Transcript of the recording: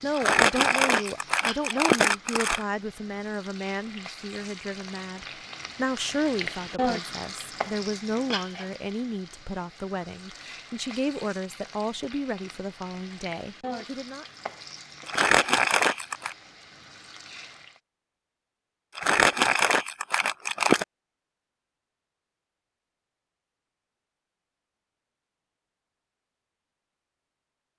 No, I don't know you. I don't know you, he replied with the manner of a man whom fear had driven mad. Now surely, thought the princess, there was no longer any need to put off the wedding, and she gave orders that all should be ready for the following day. He did not...